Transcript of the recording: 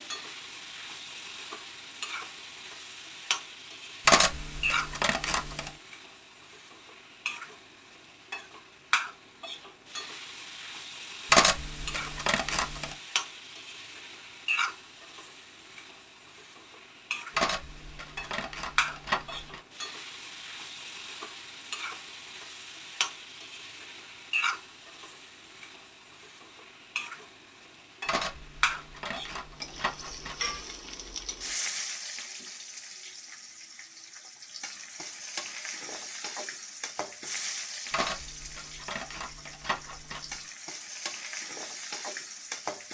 (no speech)